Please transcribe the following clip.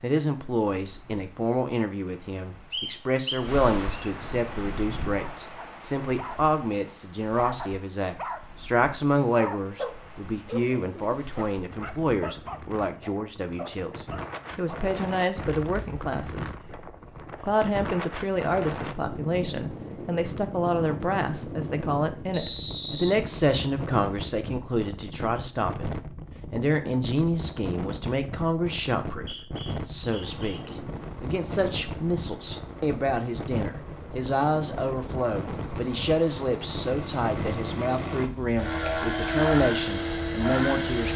that his employees, in a formal interview with him, expressed their willingness to accept the reduced rates, simply augments the generosity of his act. Strikes among laborers would be few and far between if employers were like George W. Childs. He was patronized by the working classes. Cloudhampton's a purely artisan population, and they stuck a lot of their brass, as they call it, in it. At the next session of Congress, they concluded to try to stop him, and their ingenious scheme was to make Congress shotproof, so to speak, against such missiles. About his dinner, his eyes overflowed, but he shut his lips so tight that his mouth grew grim with determination, and no more tears